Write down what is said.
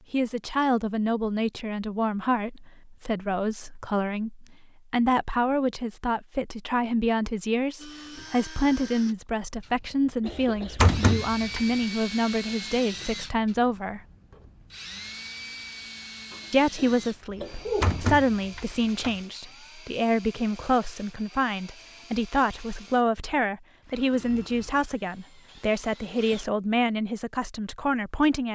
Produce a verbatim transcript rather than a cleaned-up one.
"He is a child of a noble nature and a warm heart," said Rose, coloring, "and that Power which has thought fit to try him beyond his years has planted in his breast affections and feelings which would do honor to many who have numbered his days six times over." Yet he was asleep. Suddenly the scene changed. The air became close and confined, and he thought, with a glow of terror, that he was in the Jew's house again. There sat the hideous old man in his accustomed corner, pointing